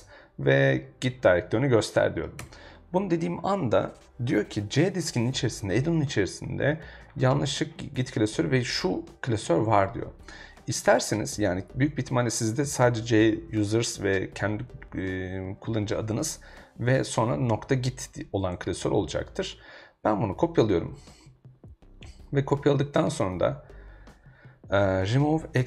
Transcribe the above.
Ve git direktörünü göster diyorum. Bunu dediğim anda diyor ki C diskinin içerisinde, Edo'nun içerisinde yanlışlık git klasörü ve şu klasör var diyor. İsterseniz, yani büyük bir ihtimalle sizde sadece C users ve kendi kullanıcı adınız ve sonra .git olan klasör olacaktır. Ben bunu kopyalıyorum. Ve kopyaladıktan sonra da remove